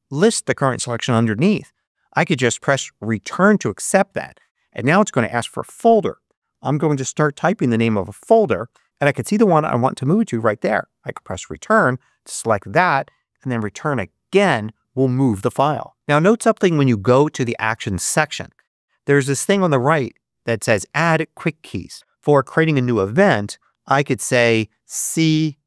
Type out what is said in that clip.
list the current selection underneath, I could just press return to accept that. And now it's going to ask for a folder. I'm going to start typing the name of a folder, and I can see the one I want to move to right there. I can press return to select that, and then return again will move the file. Now note something when you go to the Actions section. There's this thing on the right that says Add Quick Keys. For creating a new event, I could say see